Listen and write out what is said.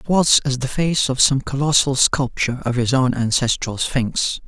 was as the face of some colossal sculpture of his own ancestral sphinx.